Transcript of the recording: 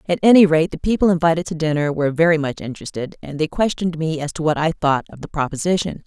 At any rate, the people invited to dinner were very much interested, and they questioned me as to what I thought of the proposition.